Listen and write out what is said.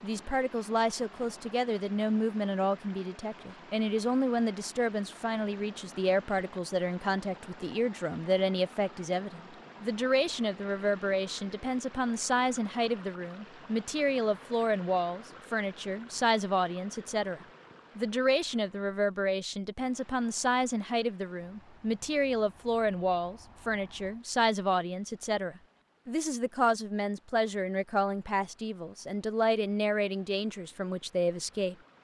These particles lie so close together that no movement at all can be detected, and it is only when the disturbance finally reaches the air particles that are in contact with the eardrum that any effect is evident. The duration of the reverberation depends upon the size and height of the room, material of floor and walls, furniture, size of audience, etc. The duration of the reverberation depends upon the size and height of the room, material of floor and walls, furniture, size of audience, etc. This is the cause of men's pleasure in recalling past evils and delight in narrating dangers from which they have escaped.